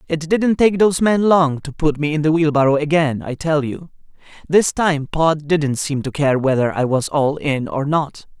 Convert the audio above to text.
It didn't take those men long to put me in the wheelbarrow again, I tell you. This time Pod didn't seem to care whether I was all in or not.